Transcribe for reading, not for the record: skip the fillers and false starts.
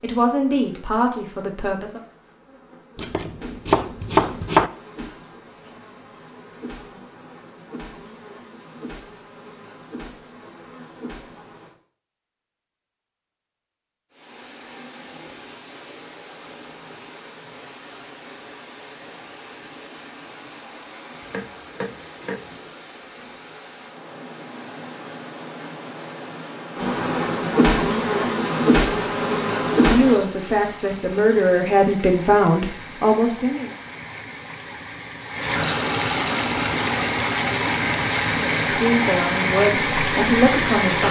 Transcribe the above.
It was indeed partly for the purpose of the fact that the murderer hadn't been found, almost anyone. Seen belonging would, and to look upon the